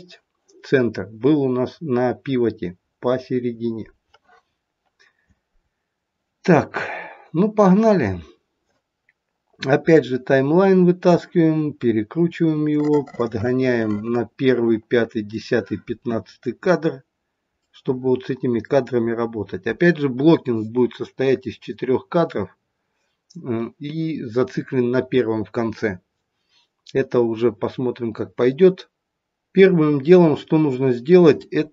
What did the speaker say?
центр был у нас на пивоте посередине. Так, ну погнали. Опять же таймлайн вытаскиваем, перекручиваем его, подгоняем на 1, 5, 10, 15 кадр, чтобы вот с этими кадрами работать. Опять же блокинг будет состоять из 4 кадров и зациклен на первом в конце. Это уже посмотрим, как пойдет. Первым делом, что нужно сделать, это